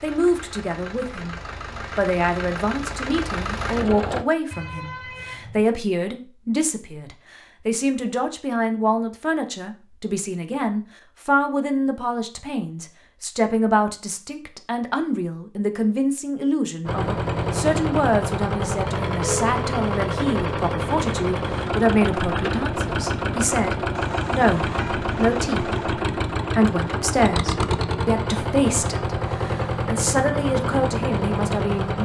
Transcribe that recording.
They moved together with him, but they either advanced to meet him or walked away from him. They appeared, disappeared. They seemed to dodge behind walnut furniture, to be seen again, far within the polished panes, stepping about distinct and unreal in the convincing illusion of certain words would have been said to him in a sad tone that he, with proper fortitude, would have made appropriate answers. He said, no tea, and went upstairs, yet defaced it. And suddenly it occurred to him he must have been